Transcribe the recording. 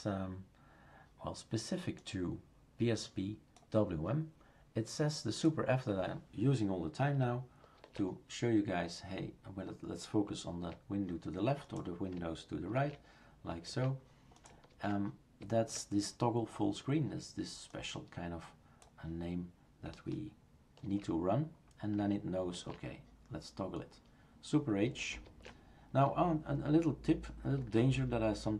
well, specific to BSP WM. It says the Super F that I'm using all the time now to show you guys, hey, let's focus on the window to the left or the windows to the right, like so. That's this toggle full screen. That's this special kind of a name that we need to run, and then it knows, okay, let's toggle it. Super H. Now, a little tip, a little danger that I